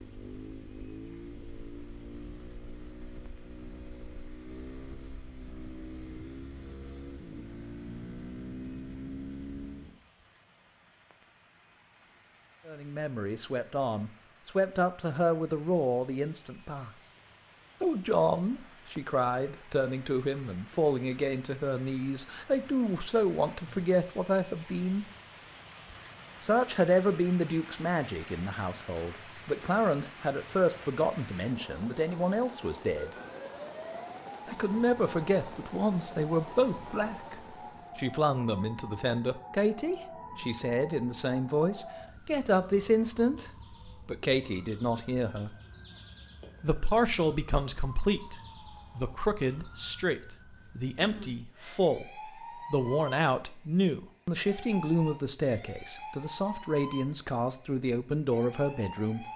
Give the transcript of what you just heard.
Burning memory swept on, swept up to her with a roar the instant past. "Oh, John," she cried, turning to him and falling again to her knees, "I do so want to forget what I have been." Such had ever been the Duke's magic in the household, that Clarence had at first forgotten to mention that anyone else was dead. "I could never forget that once they were both black." She flung them into the fender. "Katie," she said in the same voice, "get up this instant." But Katie did not hear her. The partial becomes complete, the crooked straight, the empty full, the worn out new. From the shifting gloom of the staircase to the soft radiance cast through the open door of her bedroom,